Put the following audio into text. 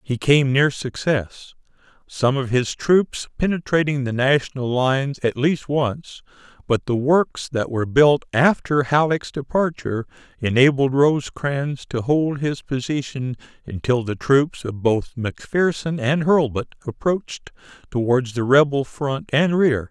he came near success, some of his troops penetrating the National lines at least once, but the works that were built after Halleck's departure enabled Rosecrans to hold his position until the troops of both McPherson and Hurlbut approached towards the rebel front and rear